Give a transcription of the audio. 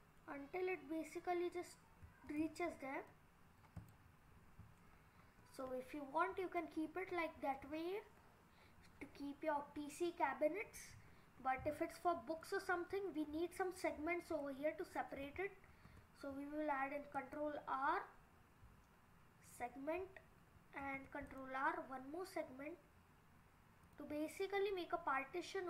until it basically just reaches there. So if you want, you can keep it like that way to keep your PC cabinets, but if it's for books or something, we need some segments over here to separate it. So we will add in Control R, segment, and Control R, one more segment, to basically make a partition